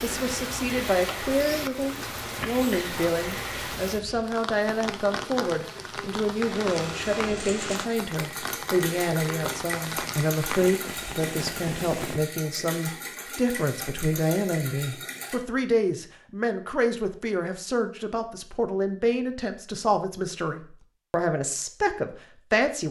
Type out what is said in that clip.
This was succeeded by a queer little moaning feeling, as if somehow Diana had gone forward into a new world, shutting a gate behind her, leaving Anne on the outside. And I'm afraid that this can't help making some difference between Diana and me. For 3 days, men crazed with fear have surged about this portal in vain attempts to solve its mystery. We're having a speck of fancy